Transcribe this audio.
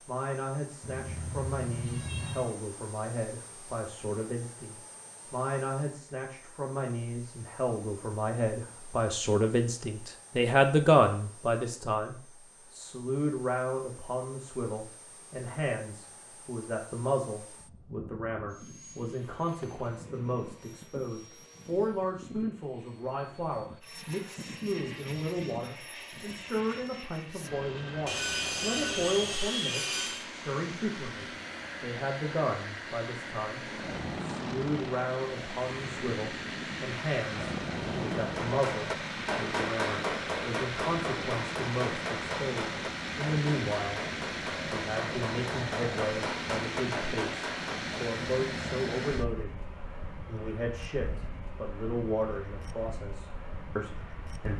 Mine I had snatched from my knees, held over my head by a sort of instinct. Mine I had snatched from my knees and held over my head by a sort of instinct. They had the gun, by this time, slewed round upon the swivel, and Hans, who was at the muzzle with the rammer, was in consequence the most exposed. 4 large spoonfuls of rye flour, mixed smooth in a little water, and stirred in a pint of boiling water. Let it boil 20 minutes, stirring frequently. They had the gun, by this time, slewed round upon the swivel, and Hans, who was at the muzzle with the rammer, was in consequence the most exposed. In the meanwhile, they had been making headway at a good pace for a boat so overloaded, and we had shipped but little water in the process. And